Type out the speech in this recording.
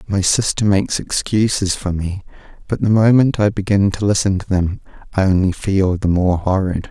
My sister makes excuses for me, but the moment I begin to listen to them, I only feel the more horrid.